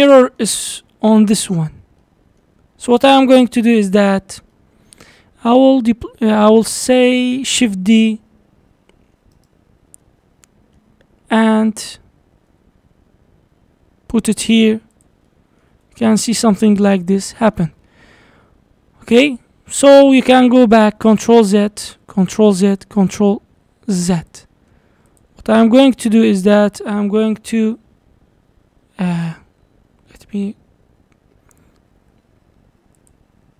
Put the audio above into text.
error is on this one. So what I am going to do is that I will say Shift D and put it here. You can see something like this happen. Okay, so you can go back, Control Z, Control Z, Control Z. What I'm going to do is that I'm going to let me